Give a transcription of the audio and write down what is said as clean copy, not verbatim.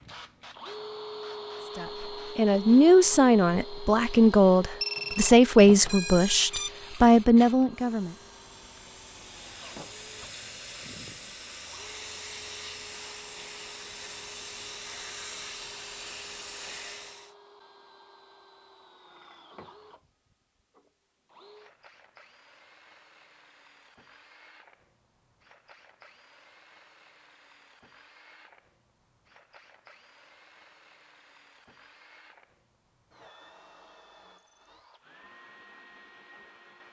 and a new sign on it, black and gold. The Safeways were bushed by a benevolent government.